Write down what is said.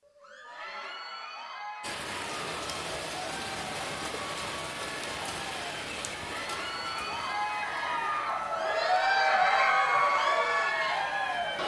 (no speech)